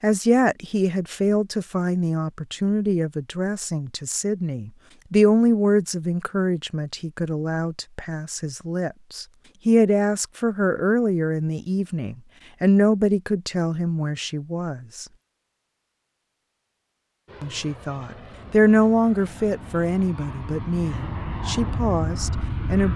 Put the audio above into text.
As yet, he had failed to find the opportunity of addressing to Sidney the only words of encouragement he could allow to pass his lips. He had asked for her earlier in the evening, and nobody could tell him where she was. She thought, "They're no longer fit for anybody but me." She paused, and her